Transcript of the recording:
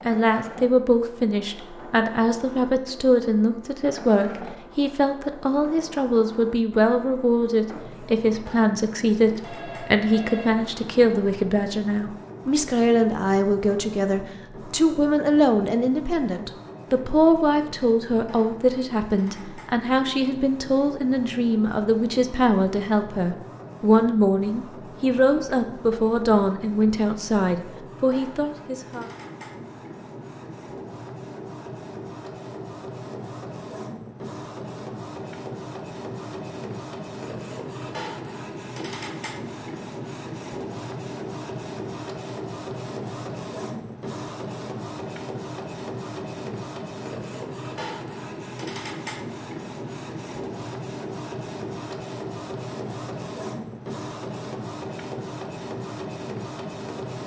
At last they were both finished, and as the rabbit stood and looked at his work, he felt that all his troubles would be well rewarded if his plan succeeded, and he could manage to kill the wicked badger now. Miss Grail and I will go together, 2 women alone and independent. The poor wife told her all that had happened, and how she had been told in a dream of the witch's power to help her. One morning, he rose up before dawn and went outside, for he thought his heart...